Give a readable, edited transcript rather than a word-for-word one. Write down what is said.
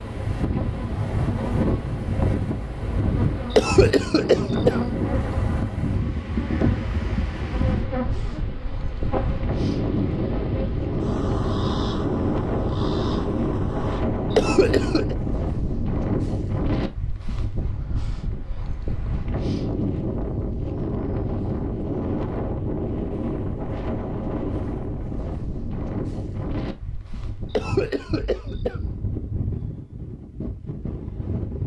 (no speech)